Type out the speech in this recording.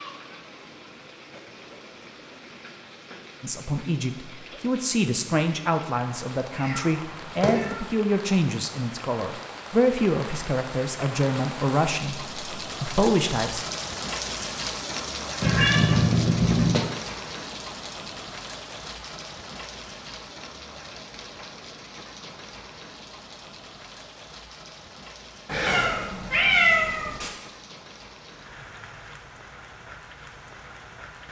Upon Egypt, he would see the strange outlines of that country and the peculiar changes in its color. Very few of his characters are German or Russian, or Polish types.